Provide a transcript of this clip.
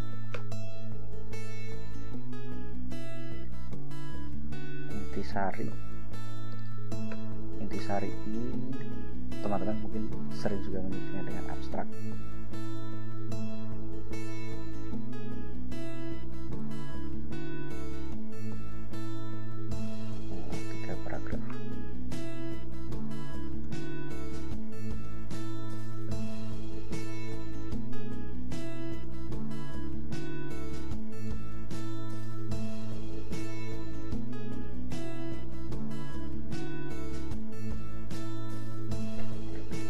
Intisari ini teman-teman mungkin sering juga menyebutnya dengan abstrak.